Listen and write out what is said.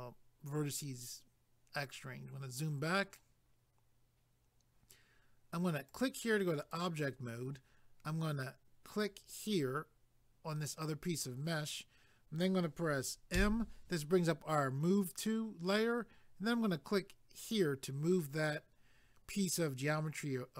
vertices X range. I'm going to zoom back. I'm going to click here to go to object mode. I'm going to click here on this other piece of mesh. I'm then going to press M. This brings up our move to layer. And then I'm going to click here to move that piece of geometry